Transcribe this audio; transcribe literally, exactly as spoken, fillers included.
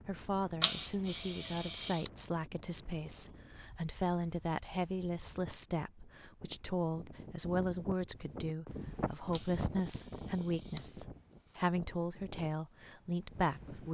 Her father, as soon as he was out of sight, slackened his pace, and fell into that heavy, listless step which told, as well as words could do, of hopelessness and weakness. Having told her tale, leant back with